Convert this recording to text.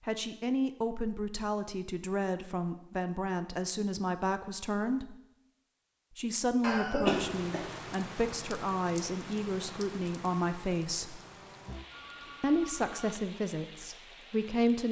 Had she any open brutality to dread from Van Brandt as soon as my back was turned? She suddenly approached me and fixed her eyes in eager scrutiny on my face. Many successive visits, we came to